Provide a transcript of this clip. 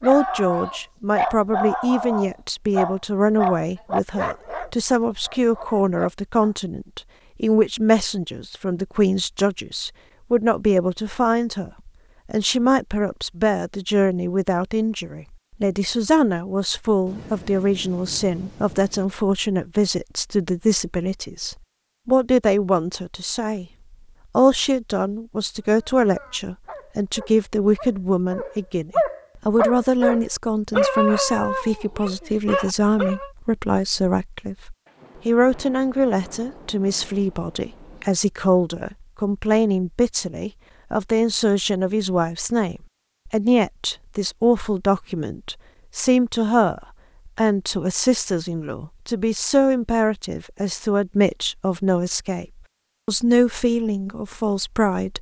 Lord George might probably even yet be able to run away with her to some obscure corner of the continent in which messengers from the Queen's judges would not be able to find her, and she might perhaps bear the journey without injury. Lady Susanna was full of the original sin of that unfortunate visit to the Disabilities. What did they want her to say? All she had done was to go to a lecture and to give the wicked woman a guinea. "I would rather learn its contents from yourself, if you positively desire me," replied Sir Ratcliffe. He wrote an angry letter to Miss Fleabody, as he called her, complaining bitterly of the insertion of his wife's name. And yet this awful document seemed to her and to her sisters-in-law to be so imperative as to admit of no escape. There was no feeling of false pride